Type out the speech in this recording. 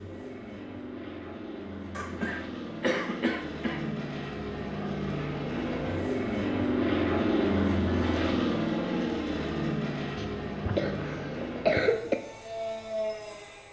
(no speech)